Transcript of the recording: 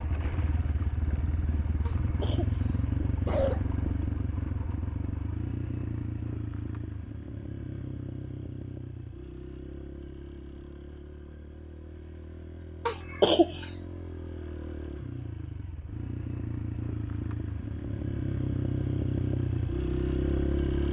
(no speech)